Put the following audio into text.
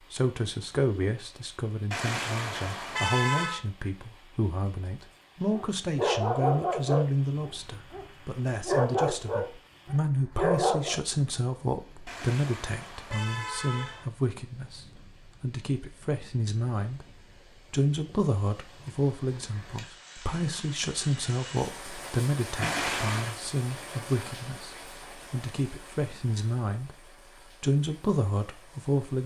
Sotus Ascobius discovered in Central Asia a whole nation of people who hibernate. More crustacean very much resembling the lobster, but less indigestible. A man who piously shuts himself up to meditate upon the sin of wickedness, and to keep it fresh in his mind, joins a brotherhood of awful examples. Piously shuts himself up to meditate upon the sin of wickedness, and to keep it fresh in his mind, joins a brotherhood of awful examples.